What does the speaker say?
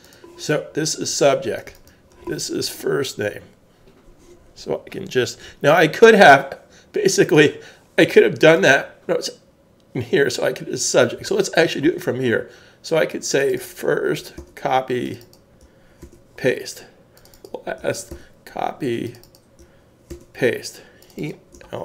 So this is subject. This is first name. So I can just, now I could have, basically, I could have done that in here, so I could do subject. So let's actually do it from here. So I could say first, copy, paste. Last, copy, paste.